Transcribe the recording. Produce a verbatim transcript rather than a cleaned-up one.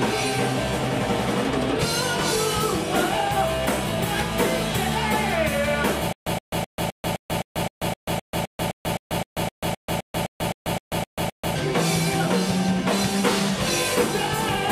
(no speech)